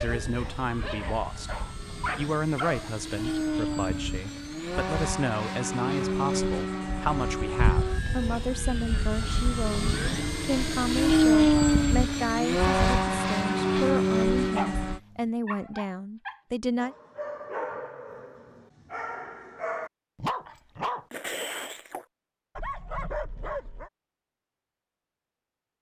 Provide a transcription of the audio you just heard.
There is no time to be lost. You are in the right, husband, replied she, but let us know, as nigh as possible, how much we have. Her mother summoned her, she rose, came calmly ashore, met Guy at the stairs, put her arm in his, and they went down. They did not...